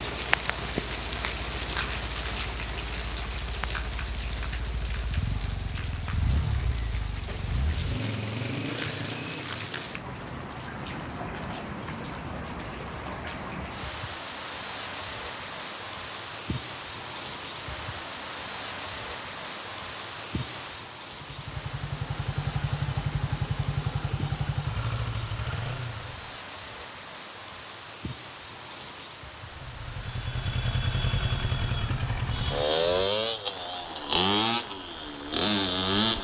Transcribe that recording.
(no speech)